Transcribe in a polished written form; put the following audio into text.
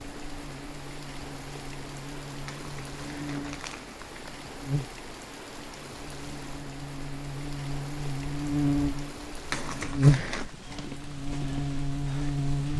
(no speech)